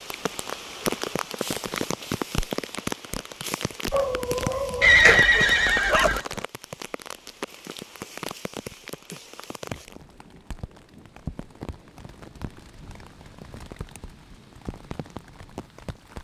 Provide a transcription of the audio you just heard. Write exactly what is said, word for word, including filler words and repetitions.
(no speech)